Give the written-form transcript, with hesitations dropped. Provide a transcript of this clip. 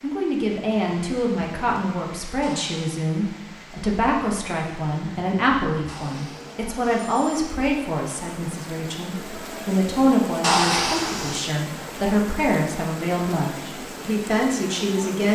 I'm going to give Anne 2 of my cotton warp spreads, she resumed, a tobacco stripe one and an apple leaf one. It's what I've always prayed for, said Mrs. Rachel, in the tone of one who is perfectly sure that her prayers have availed much. He fancied she was again